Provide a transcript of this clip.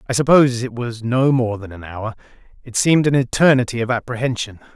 I suppose it was no more than an hour. It seemed an eternity of apprehension,